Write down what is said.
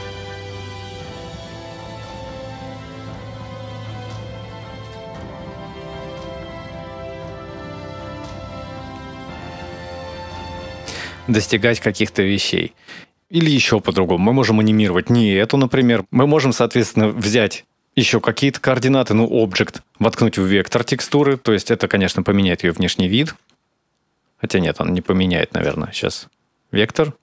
Достигать каких-то вещей. Или еще по-другому. Мы можем анимировать не эту, например. Мы можем, соответственно, взять еще какие-то координаты, обжект, воткнуть в вектор текстуры. То есть это, конечно, поменяет ее внешний вид. Хотя нет, он не поменяет, наверное. Сейчас вектор.